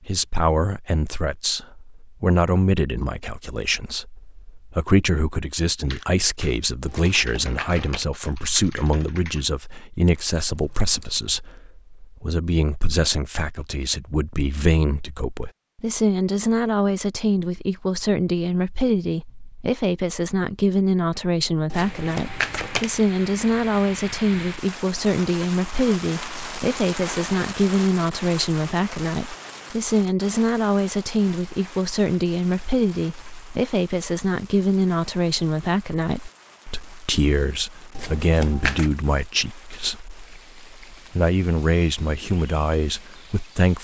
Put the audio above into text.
His power and threats were not omitted in my calculations. A creature who could exist in the ice caves of the glaciers and hide himself from pursuit among the ridges of inaccessible precipices was a being possessing faculties it would be vain to cope with. This end is not always attained with equal certainty and rapidity. If Apis is not given in alteration with aconite, this end is not always attained with equal certainty and rapidity. If Apis is not given in alteration with aconite, this end is not always attained with equal certainty and rapidity. If Apis is not given in alteration with aconite. Tears again bedewed my cheeks, and I even raised my humid eyes with thankful